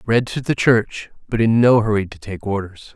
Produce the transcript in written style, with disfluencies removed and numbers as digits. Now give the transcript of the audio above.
read to the church, but in no hurry to take orders.